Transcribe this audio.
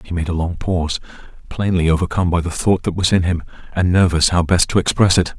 He made a long pause, plainly overcome by the thought that was in him, and nervous how best to express it.